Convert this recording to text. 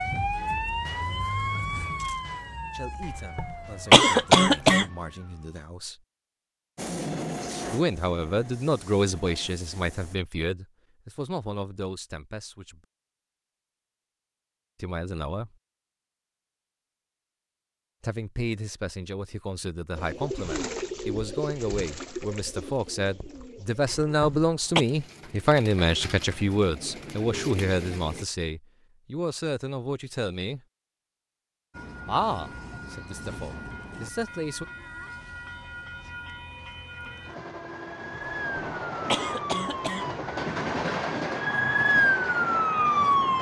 Shall eat them once again, marching into the house. The wind, however, did not grow as boisterous as might have been feared. It was not one of those tempests which 50 miles an hour. Having paid his passenger what he considered a high compliment, he was going away, where Mr. Fogg said, "The vessel now belongs to me." He finally managed to catch a few words, and was sure he heard his master say, "You are certain of what you tell me?" "Ah," said Mr. Fogg, "is that place